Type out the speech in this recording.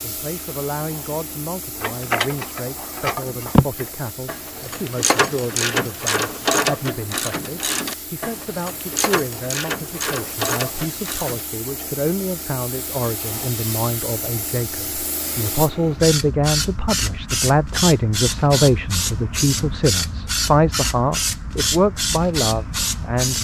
In place of allowing God to multiply the ring-straight, speckled and spotted cattle, as he most assuredly would have done had he been trusted, he sets about securing their multiplication by a piece of policy which could only have found its origin in the mind of a Jacob. The apostles then began to publish the glad tidings of salvation to the chief of sinners, spies the heart, it works by love, and